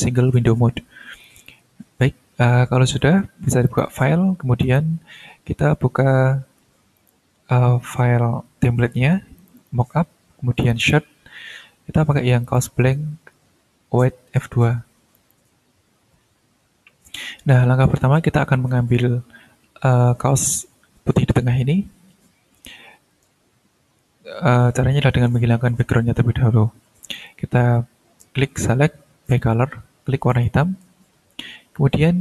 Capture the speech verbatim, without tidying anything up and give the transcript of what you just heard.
single window mode. Baik, uh, kalau sudah bisa dibuka file, kemudian kita buka uh, file template-nya, mockup, kemudian shot. Kita pakai yang close blank, wait F dua. Nah, langkah pertama kita akan mengambil uh, kaos putih di tengah ini. Uh, caranya adalah dengan menghilangkan background-nya terlebih dahulu. Kita klik select by color, klik warna hitam, kemudian